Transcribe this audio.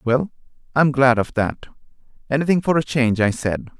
Well, I'm glad of that. Anything for a change, I said.